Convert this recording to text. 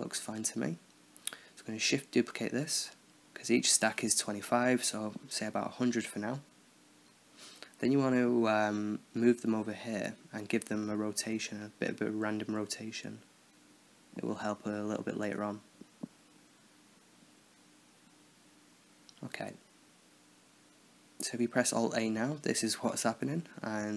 looks fine to me. So I'm going to shift duplicate this, because each stack is 25, so say about 100 for now. Then you want to move them over here and give them a rotation, a bit of a random rotation. It will help a little bit later on. Okay, so if you press Alt A now, this is what's happening, and